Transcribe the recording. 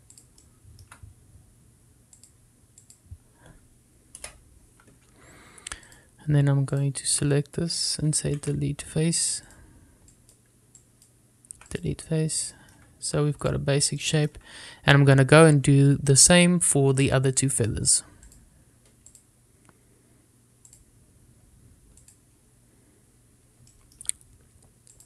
And then I'm going to select this and say delete face. Delete face. So we've got a basic shape, and I'm going to go and do the same for the other two feathers.